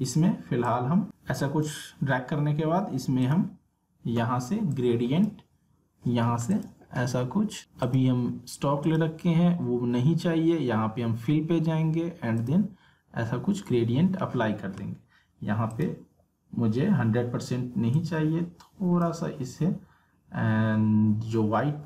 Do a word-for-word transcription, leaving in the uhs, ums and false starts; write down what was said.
इसमें फिलहाल हम ऐसा कुछ ड्रैग करने के बाद इसमें हम यहाँ से ग्रेडियंट, यहाँ से ऐसा कुछ, अभी हम स्टॉक ले रखे हैं वो नहीं चाहिए, यहाँ पे हम फिल पे जाएंगे एंड देन ऐसा कुछ ग्रेडियंट अप्लाई कर देंगे। यहाँ पे मुझे हंड्रेड परसेंट नहीं चाहिए, थोड़ा सा इसे, एंड जो वाइट